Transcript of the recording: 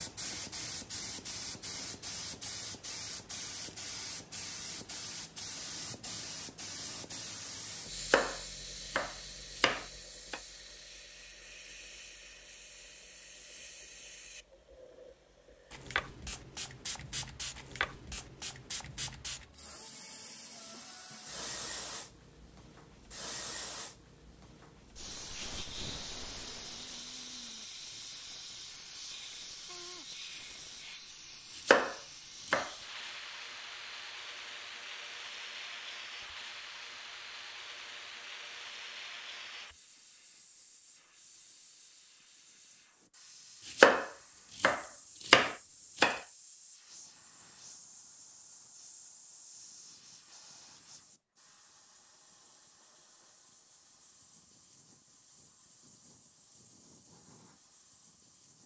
(no speech)